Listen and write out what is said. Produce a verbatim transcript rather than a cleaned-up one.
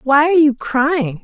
Why are you crying?